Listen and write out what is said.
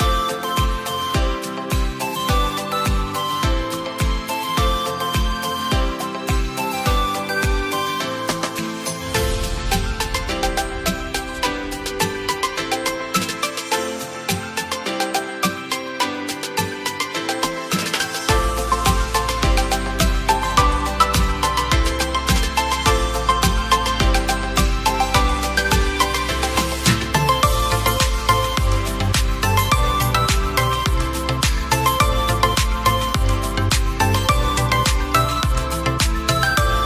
(no speech)